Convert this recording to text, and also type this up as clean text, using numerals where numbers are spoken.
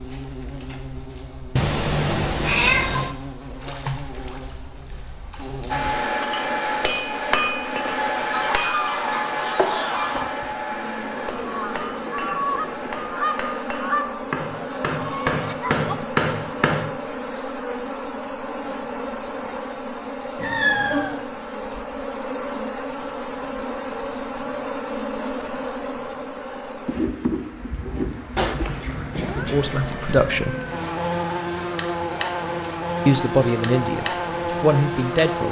Automatic production. Use the body of an Indian, one who'd been dead for